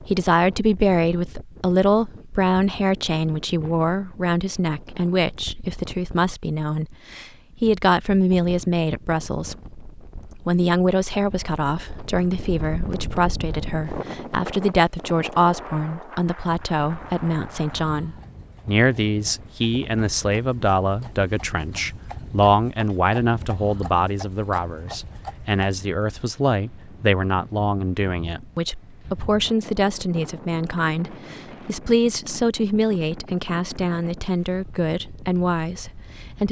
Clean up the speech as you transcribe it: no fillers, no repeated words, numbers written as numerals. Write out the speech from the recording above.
He desired to be buried with a little brown hair chain which he wore round his neck, and which, if the truth must be known, he had got from Amelia's maid at Brussels. When the young widow's hair was cut off, during the fever which prostrated her after the death of George Osborne on the plateau at Mount St. John. Near these he and the slave Abdallah dug a trench, long and wide enough to hold the bodies of the robbers, and as the earth was light, they were not long in doing it. Which apportions the destinies of mankind, is pleased so to humiliate and cast down the tender, good, and wise, and to